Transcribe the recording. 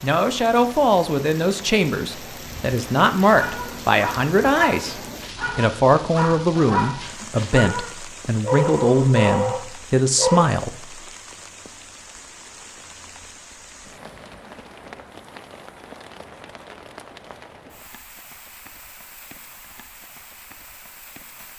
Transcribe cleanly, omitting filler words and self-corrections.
No shadow falls within those chambers that is not marked by 100 eyes. In a far corner of the room, a bent and wrinkled old man hid a smile.